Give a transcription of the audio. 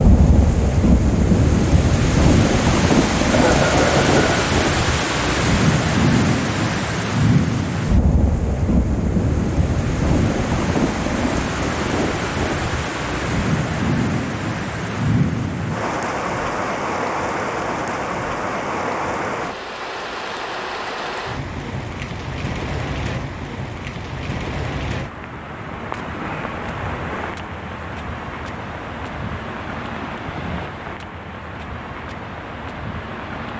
(no speech)